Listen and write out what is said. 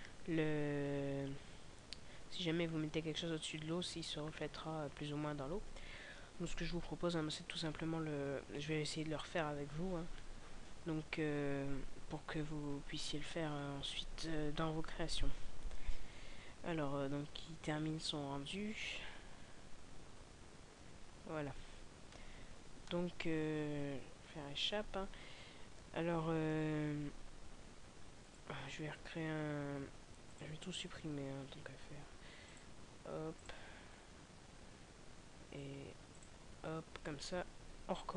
Si jamais vous mettez quelque chose au-dessus de l'eau, s'il se reflètera plus ou moins dans l'eau. Donc ce que je vous propose, c'est tout simplement je vais essayer de le refaire avec vous. Donc pour que vous puissiez le faire ensuite dans vos créations. Alors donc il termine son rendu. Voilà. Donc faire échappe. Alors je vais recréer je vais tout supprimer, donc à faire. Hop. Et hop, comme ça, on recommence.